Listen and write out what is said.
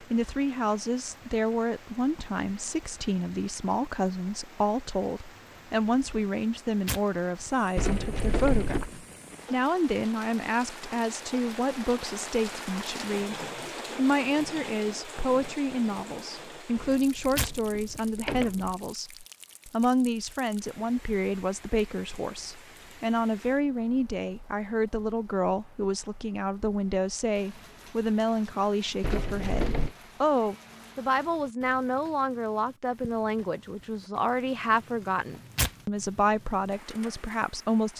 In the 3 houses there were at one time 16 of these small cousins, all told, and once we ranged them in order of size and took their photograph. Now and then I am asked as to what books a statesman should read, and my answer is poetry and novels, including short stories under the head of novels. Among these friends at one period was the baker's horse, and on a very rainy day I heard the little girl, who was looking out of the window, say, with a melancholy shake of her head, "Oh, the Bible was now no longer locked up in a language which was already half forgotten." As a byproduct, and was perhaps almost